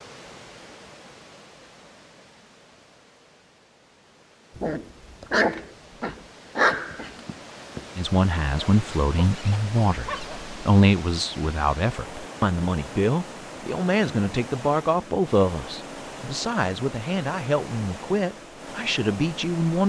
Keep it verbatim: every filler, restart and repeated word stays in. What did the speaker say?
As one has when floating in water. Only it was without effort. Find the money, Bill. The old man's gonna take the bark off both of us. Besides, with the hand I helped him quit, I should have beat you in one